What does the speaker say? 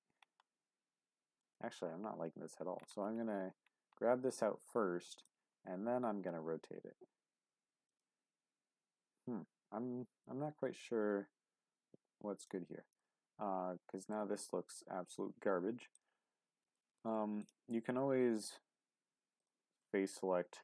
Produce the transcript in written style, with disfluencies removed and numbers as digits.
Actually, I'm not liking this at all. So I'm going to grab this out first, and then I'm going to rotate it. I'm not quite sure what's good here, because now this looks absolute garbage. You can always face select